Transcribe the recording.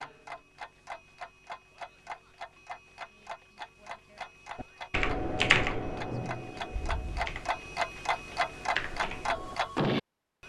(no speech)